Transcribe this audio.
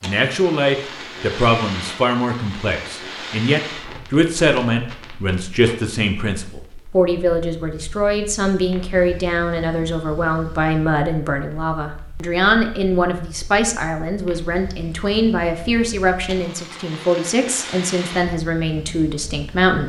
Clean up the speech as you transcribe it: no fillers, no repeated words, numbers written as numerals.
In actual life, the problem is far more complex, and yet, through its settlement, runs just the same principle. 40 villages were destroyed, some being carried down and others overwhelmed by mud and burning lava. Drian, in one of the Spice Islands, was rent in twain by a fierce eruption in 1646, and since then has remained two distinct mountains.